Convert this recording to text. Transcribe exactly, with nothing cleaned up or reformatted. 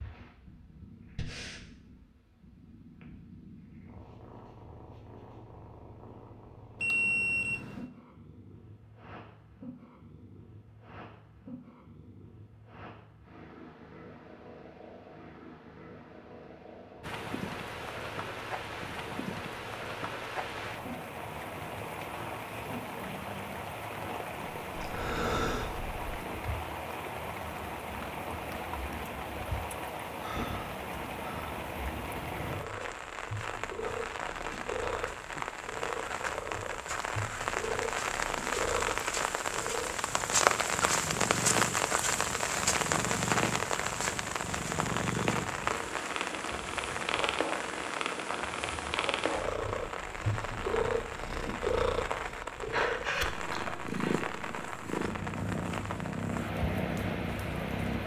(no speech)